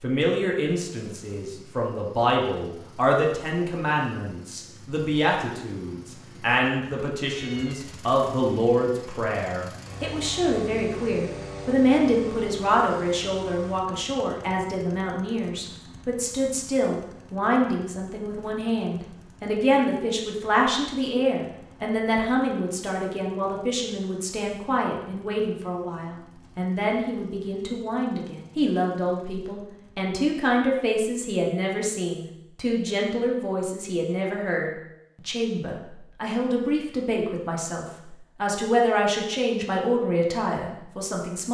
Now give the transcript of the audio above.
Familiar instances from the Bible are the Ten Commandments, the Beatitudes, and the petitions of the Lord's Prayer. It was surely very queer, for the man didn't put his rod over his shoulder and walk ashore, as did the mountaineers, but stood still, winding something with one hand. And again the fish would flash into the air, and then that humming would start again while the fisherman would stand quiet and waiting for a while. And then he would begin to wind again. He loved old people, and 2 kinder faces he had never seen, 2 gentler voices he had never heard. Chamber, I held a brief debate with myself as to whether I should change my ordinary attire for something smart.